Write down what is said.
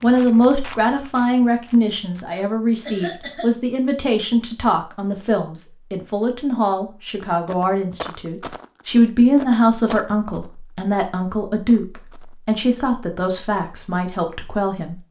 One of the most gratifying recognitions I ever received was the invitation to talk on the films in Fullerton Hall, Chicago Art Institute. She would be in the house of her uncle, and that uncle a duke, and she thought that those facts might help to quell him.